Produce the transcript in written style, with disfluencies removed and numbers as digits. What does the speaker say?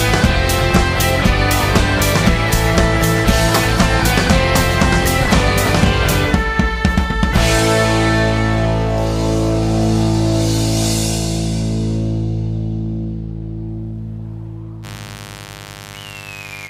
(no speech)